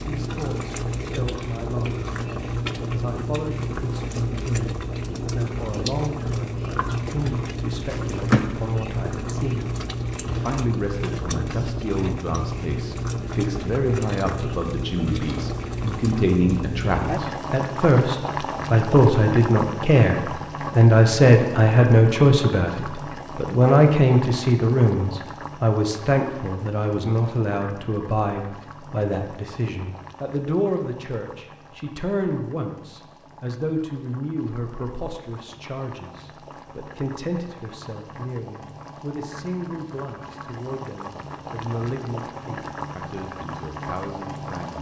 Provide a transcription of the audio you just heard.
These courts filled my lungs as I followed the history of women, and for a long time I continued to speculate upon what I had seen. I finally rested on a dusty old glass case, fixed very high up above the chimney-piece, and containing a trap. At first I thought I did not care, and I said I had no choice about it, but when I came to see the ruins, I was thankful that I was not allowed to abide by that decision. At the door of the church she turned once, as though to renew her preposterous charges, but contented herself merely with a single glance toward them of malignant hate. Factored into 1,000 franc